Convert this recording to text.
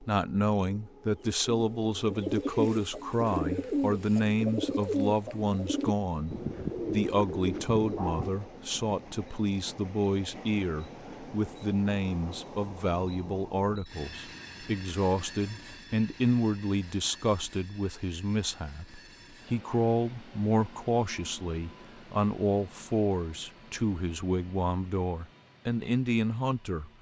not knowing that the syllables of a Dakota's cry are the names of loved ones gone, the ugly Toad Mother sought to please the boy's ear with the names of valuable articles. Exhausted and inwardly disgusted with his mishap, he crawled more cautiously on all fours to his wigwam door. An Indian hunter